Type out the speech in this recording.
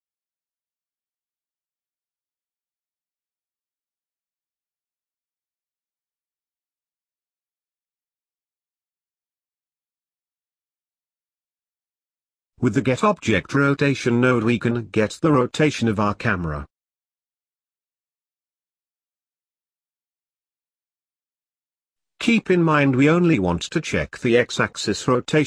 With the getObjectRotation node we can get the rotation of our camera. Keep in mind we only want to check the x-axis rotation.